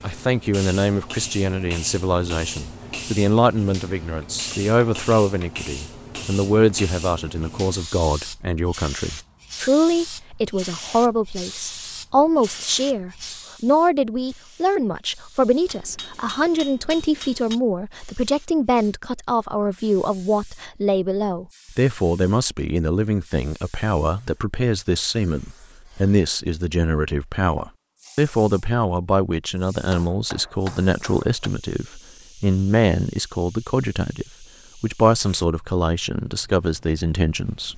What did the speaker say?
I thank you in the name of Christianity and civilization, for the enlightenment of ignorance, the overthrow of iniquity, and the words you have uttered in the cause of God and your country. Truly, it was a horrible place, almost sheer. Nor did we learn much, for beneath us, 120 feet or more, the projecting bend cut off our view of what lay below. Therefore there must be in the living thing a power that prepares this semen, and this is the generative power. Therefore the power by which in other animals is called the natural estimative, in man is called the cogitative, which by some sort of collation discovers these intentions.